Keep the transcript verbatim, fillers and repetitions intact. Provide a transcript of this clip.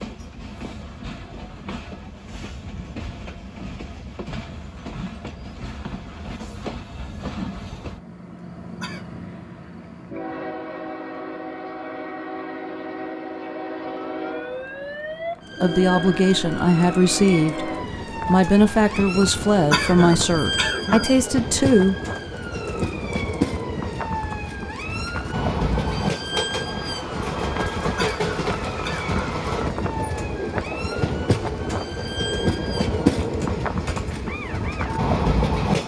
Of the obligation I had received, my benefactor was fled from my search. I tasted too.